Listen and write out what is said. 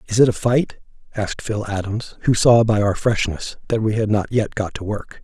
"Is it a fight?" asked Phil Adams, who saw by our freshness that we had not yet got to work.